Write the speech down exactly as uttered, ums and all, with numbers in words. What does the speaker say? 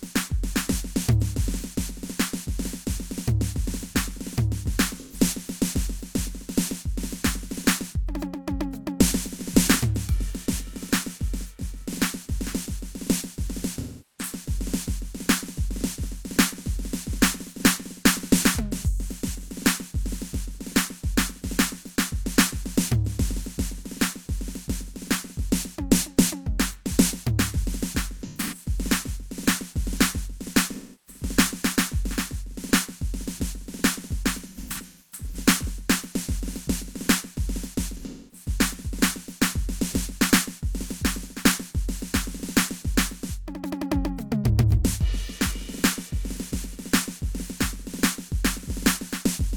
(no speech)